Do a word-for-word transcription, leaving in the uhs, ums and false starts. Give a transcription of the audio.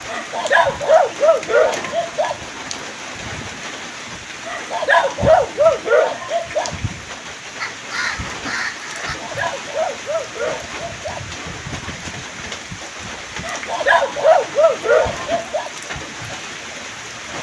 (no speech)